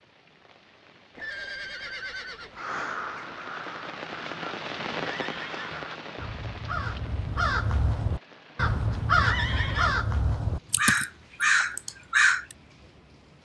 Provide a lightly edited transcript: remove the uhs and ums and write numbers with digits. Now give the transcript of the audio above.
(no speech)